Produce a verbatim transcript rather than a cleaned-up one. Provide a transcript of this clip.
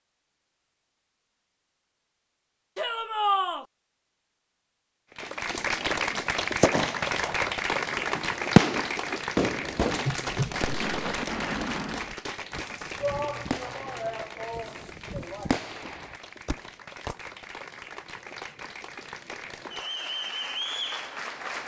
Kill them all!